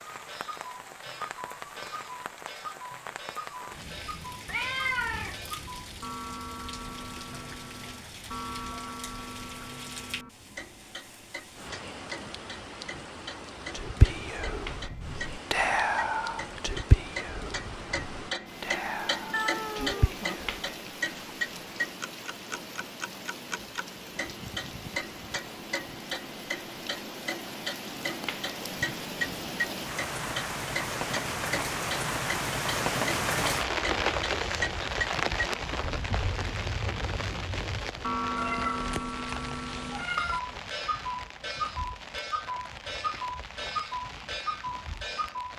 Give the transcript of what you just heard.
(no speech)